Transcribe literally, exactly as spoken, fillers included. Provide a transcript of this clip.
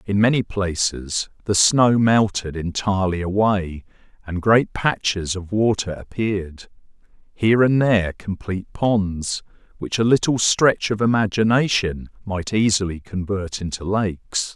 In many places, the snow melted entirely away, and great patches of water appeared. Here and there complete ponds, which a little stretch of imagination might easily convert into lakes.